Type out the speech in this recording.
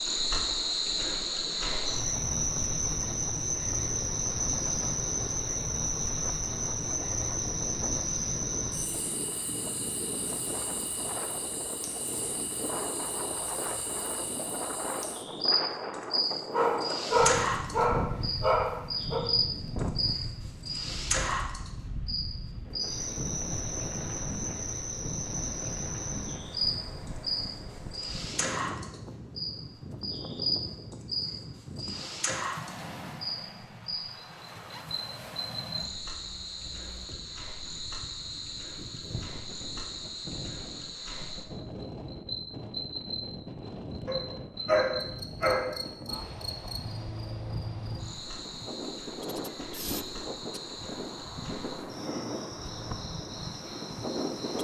(no speech)